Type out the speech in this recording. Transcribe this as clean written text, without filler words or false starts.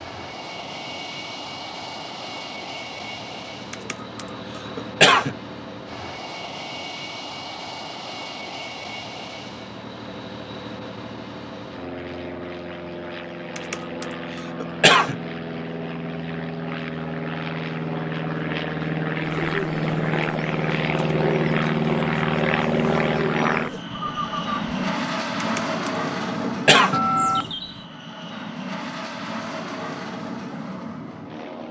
(no speech)